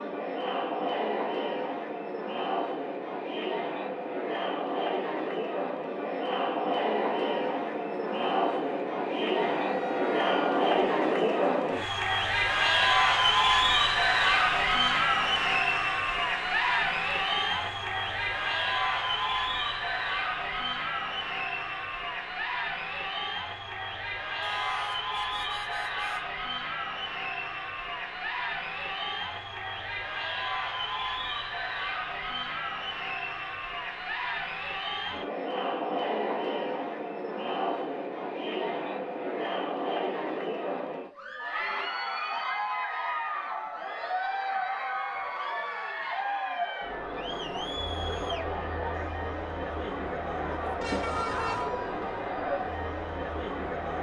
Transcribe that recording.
(no speech)